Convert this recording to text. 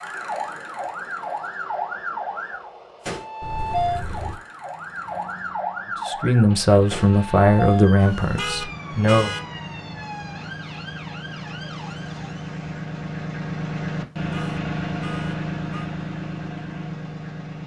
To screen themselves from the fire of the ramparts. No.